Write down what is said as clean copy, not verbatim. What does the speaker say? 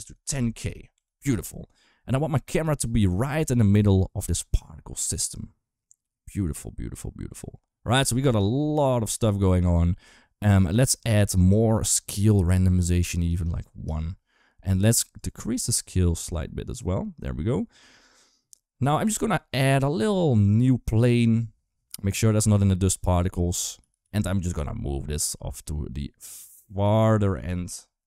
to 10K. Beautiful. And I want my camera to be right in the middle of this particle system. Beautiful, beautiful, beautiful. Right, so we got a lot of stuff going on. Let's add more scale randomization, even like 1. And let's decrease the scale slight bit as well. There we go. Now I'm just gonna add a little new plane. Make sure that's not in the dust particles. And I'm just gonna move this off to the farther end